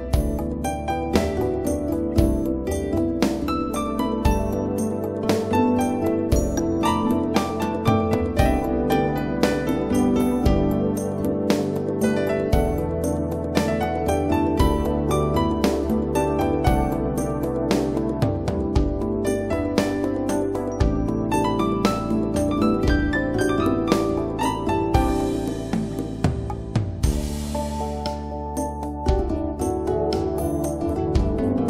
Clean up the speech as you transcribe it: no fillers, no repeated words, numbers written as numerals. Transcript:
(no speech)